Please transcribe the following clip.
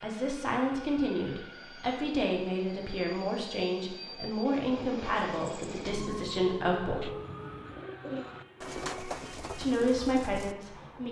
As this silence continued, every day made it appear more strange and more incompatible with the disposition of both. To notice my presence